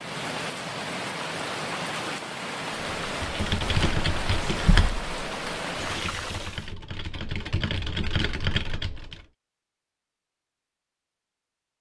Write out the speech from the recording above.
(no speech)